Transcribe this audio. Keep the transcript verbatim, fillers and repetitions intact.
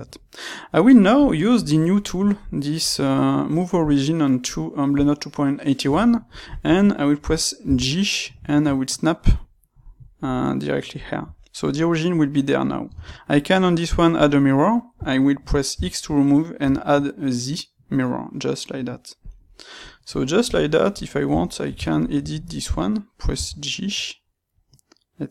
I will now use the new tool, this uh, move origin on, two, on Blender two point eighty-one, and I will press G and I will snap uh, directly here. So the origin will be there now. I can on this one add a mirror. I will press X to remove and add a Z mirror, just like that. So just like that, if I want, I can edit this one, press G.